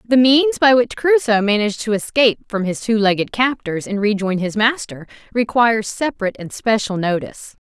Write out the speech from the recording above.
The means by which Crusoe managed to escape from his two-legged captors and rejoin his master requires separate and special notice.